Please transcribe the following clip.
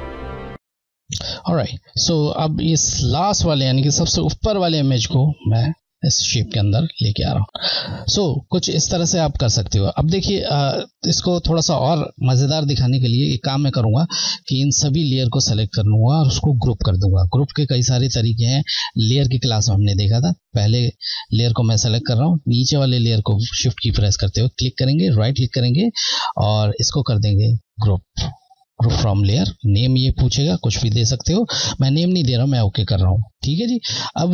Alright, सो अब इस last वाले यानी कि सबसे ऊपर वाले इमेज को मैं इस शेप के अंदर लेके आ रहा हूँ। सो कुछ इस तरह से आप कर सकते हो। अब देखिए इसको थोड़ा सा और मज़ेदार दिखाने के लिए एक काम मैं करूँगा कि इन सभी लेयर को सेलेक्ट कर लूँगा और उसको ग्रुप कर दूंगा। ग्रुप के कई सारे तरीके हैं, लेयर की क्लास में हमने देखा था। पहले लेयर को मैं सेलेक्ट कर रहा हूँ, नीचे वाले लेयर को शिफ्ट की प्रेस करते हुए क्लिक करेंगे, राइट क्लिक करेंगे और इसको कर देंगे ग्रुप फ्रॉम लेयर। नेम ये पूछेगा, कुछ भी दे सकते हो, मैं नेम नहीं दे रहा हूँ, मैं ओके कर रहा हूँ। ठीक है जी। अब